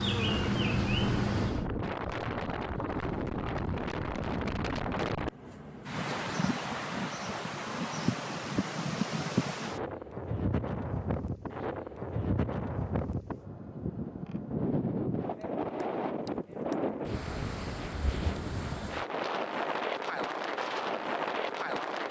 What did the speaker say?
Pilot.